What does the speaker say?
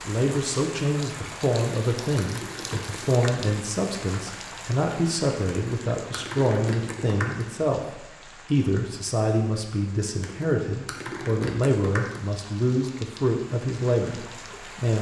Labor so changes the form of a thing that the form and substance cannot be separated without destroying the thing itself. Either society must be disinherited, or the laborer must lose the fruit of his labor. And